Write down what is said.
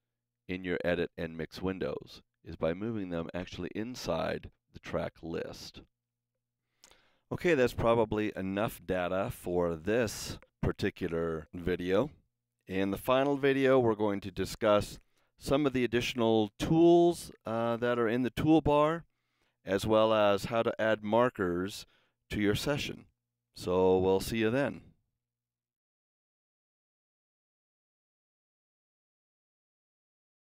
in your edit and mix windows is by moving them actually inside the track list. Okay, that's probably enough data for this particular video. In the final video, we're going to discuss some of the additional tools that are in the toolbar, as well as how to add markers to your session. So we'll see you then.